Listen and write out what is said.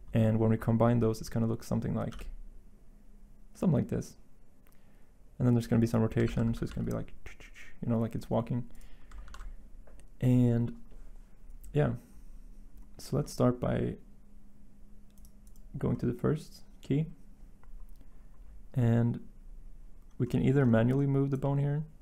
And when we combine those, it's going to look something like this. And then there's going to be some rotation, so it's going to be like, you know, like it's walking. And yeah, so let's start by going to the first key, and we can either manually move the bone here,